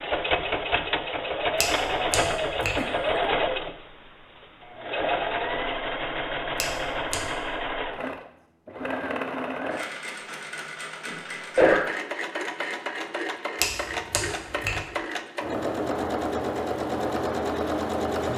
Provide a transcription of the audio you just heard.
(no speech)